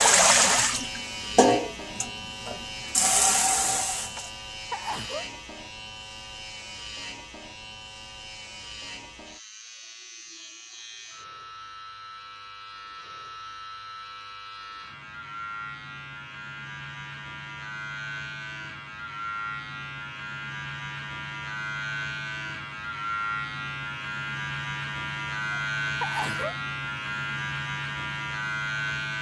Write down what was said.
(no speech)